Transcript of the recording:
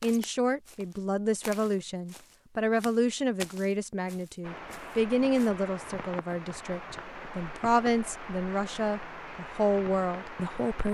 In short, a bloodless revolution, but a revolution of the greatest magnitude, beginning in the little circle of our district, then province, then Russia, the whole world. The whole person.